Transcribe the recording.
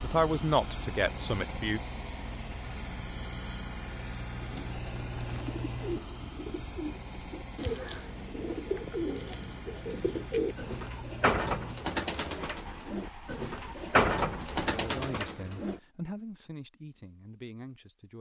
But I was not to get Summit Butte. And having finished eating and being anxious to join